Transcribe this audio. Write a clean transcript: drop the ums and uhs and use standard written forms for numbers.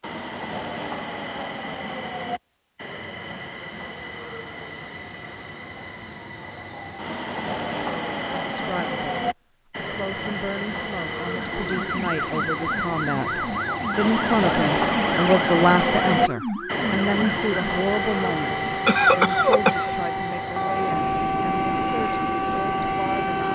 It's indescribable. A close and burning smoke almost produced night over this combat. Then in front of him, and was the last to enter, and then ensued a horrible moment, when the soldiers tried to make their way in, and the insurgents strove to bar them out.